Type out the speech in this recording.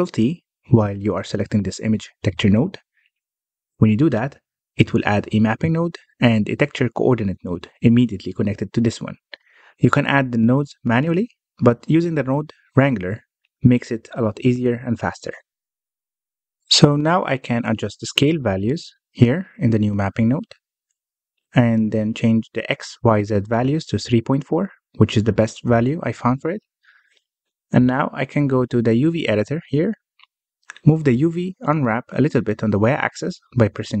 T while you are selecting this image texture node. When you do that, it will add a mapping node and a texture coordinate node immediately connected to this one. You can add the nodes manually, but using the node wrangler makes it a lot easier and faster. So now I can adjust the scale values here in the new mapping node, and then change the X, Y, Z values to 3.4, which is the best value I found for it. And now I can go to the UV editor here, move the UV unwrap a little bit on the Y-axis by pressing